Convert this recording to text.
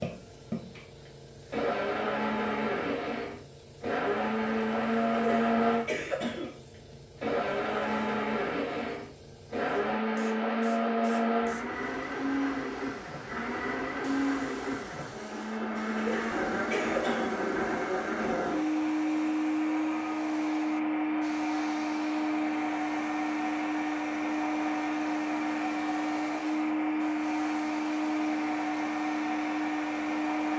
(no speech)